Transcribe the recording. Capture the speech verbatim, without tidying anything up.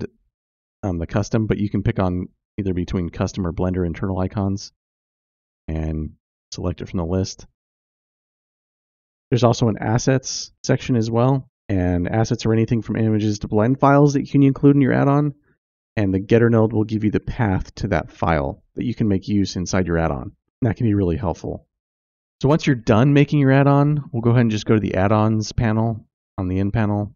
um, the custom, but you can pick on either between custom or Blender internal icons and select it from the list. There's also an assets section as well, and assets are anything from images to blend files that you can include in your add-on, and the getter node will give you the path to that file that you can make use inside your add-on. That can be really helpful. So once you're done making your add-on, we'll go ahead and just go to the add-ons panel on the in panel,